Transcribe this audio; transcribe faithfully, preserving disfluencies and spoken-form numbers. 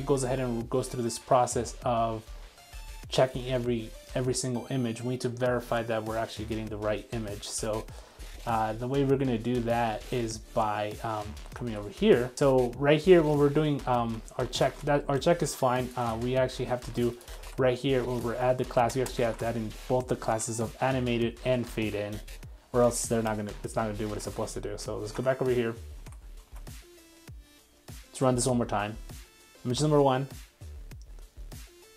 goes ahead and goes through this process of checking every every single image. We need to verify that we're actually getting the right image. So uh, the way we're going to do that is by um, coming over here. So right here, when we're doing um, our check, that our check is fine. Uh, we actually have to do right here when we're add the class. We actually have to add in both the classes of animated and fade in, or else they're not gonna. It's not gonna do what it's supposed to do. So let's go back over here. Let's run this one more time. Image number one.